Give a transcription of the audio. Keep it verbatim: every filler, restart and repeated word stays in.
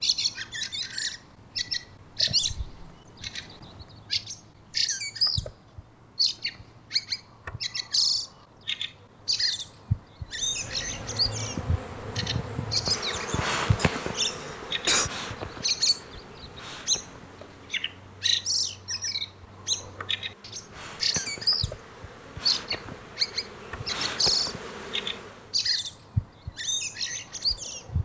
(no speech)